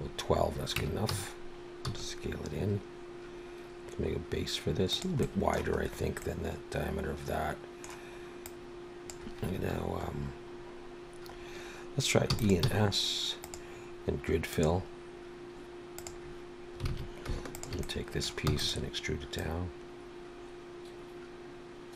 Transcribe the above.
12, that's good enough. Scale it in. Make a base for this a little bit wider, I think, than the diameter of that. And now let's try E and S and grid fill. And take this piece and extrude it down.